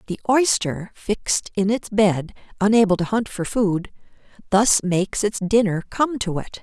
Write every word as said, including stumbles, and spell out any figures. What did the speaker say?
The oyster, fixed in its bed, unable to hunt for food, thus makes its dinner come to it.